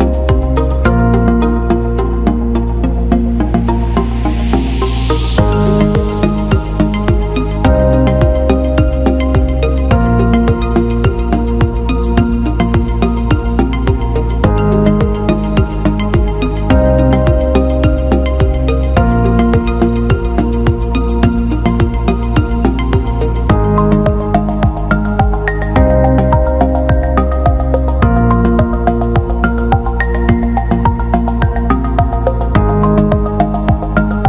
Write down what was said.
(no speech)